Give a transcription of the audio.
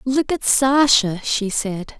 "Look at Sasha," she said.